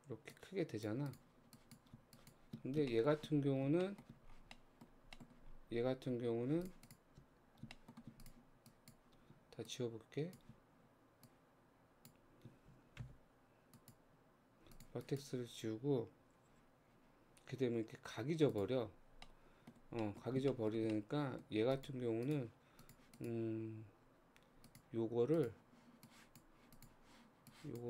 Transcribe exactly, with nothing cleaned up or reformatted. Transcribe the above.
이렇게 크게 되잖아. 근데 얘 같은 경우는 얘 같은 경우는 다 지워볼게. 버텍스를 지우고 그렇게 되면 이렇게 각이 져버려. 어, 각이 져버리니까 얘 같은 경우는 음, 요거를 요거